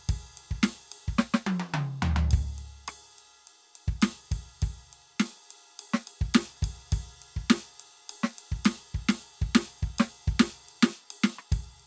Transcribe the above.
(no speech)